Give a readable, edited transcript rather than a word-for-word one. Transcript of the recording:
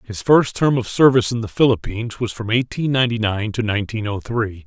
His first term of service in the Philippines was from 1899 to 1903.